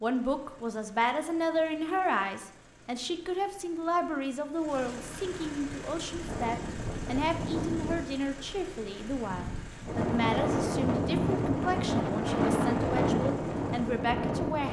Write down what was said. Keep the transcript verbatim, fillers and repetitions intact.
One book was as bad as another in her eyes, and she could have seen the libraries of the world sinking into ocean's depth and have eaten her dinner cheerfully the while. But matters assumed a different complexion when she was sent to Edgewood and Rebecca to Wareham.